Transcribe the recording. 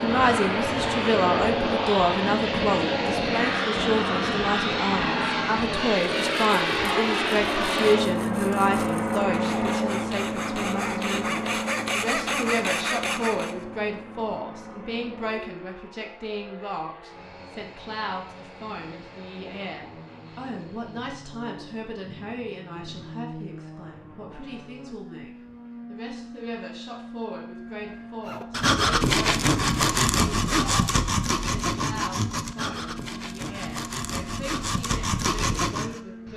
Rising, Mrs. Travilla opened the door of another closet, displaying to the children's delighted eyes other toys as fine and in as great profusion and variety as those which are sacred to a mother's movement. The rest of the river shot forward with greater force, and being broken by projecting rocks, sent clouds of foam into the air. "Oh, what nice times Herbert and Harry and I shall have," he exclaimed. "What pretty things we'll make." The rest of the river shot forward with greater force,